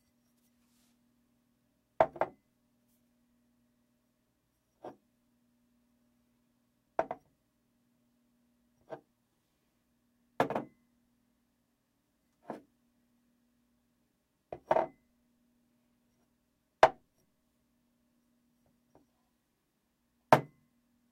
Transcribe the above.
(no speech)